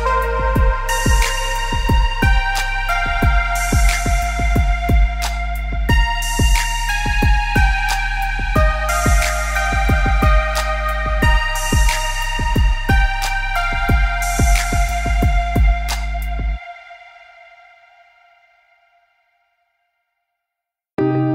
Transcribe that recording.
(no speech)